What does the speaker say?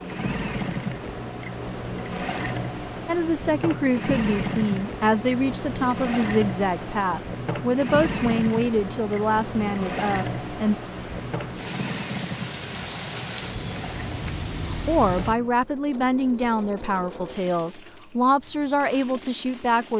Head of the second crew could be seen as they reached the top of the zigzag path, where the boatswain waited till the last man was up, or by rapidly bending down their powerful tails, lobsters are able to shoot backward